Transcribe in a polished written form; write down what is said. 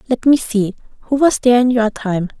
Let me see. Who was there in your time?